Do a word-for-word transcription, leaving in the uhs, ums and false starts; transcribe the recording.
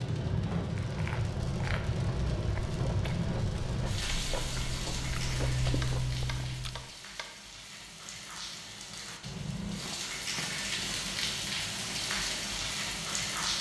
(no speech)